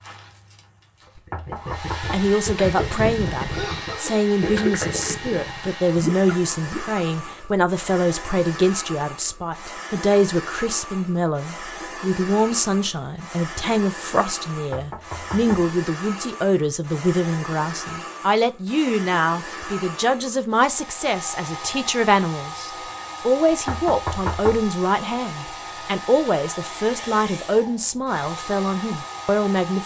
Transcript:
And he also gave up praying about it, saying in bitterness of spirit that there was no use in praying when other fellows prayed against you out of spite. The days were crisp and mellow, with warm sunshine and a tang of frost in the air, mingled with the woodsy odours of the withering grasses. I let you now be the judges of my success as a teacher of animals. Always he walked on Odin's right hand, and always the first light of Odin's smile fell on him. Royal magnificence